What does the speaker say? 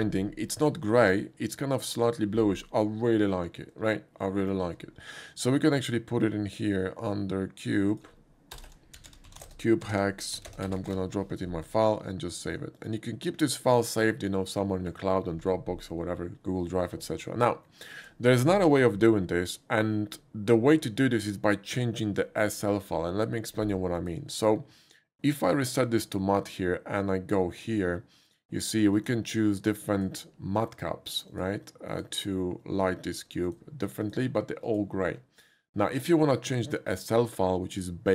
It's not gray, it's kind of slightly bluish. I really like it, right? I really like it. So we can actually put it in here under cube hex, and I'm gonna drop it in my file and just save it. And you can keep this file saved, you know, somewhere in the cloud on Dropbox or whatever, Google Drive, etc. Now, there's another way of doing this, and the way to do this is by changing the SL file. And let me explain you what I mean. So if I reset this to matte here and I go here, you see we can choose different matte caps, right, to light this cube differently, but they're all gray. Now, if you want to change the SL file, which is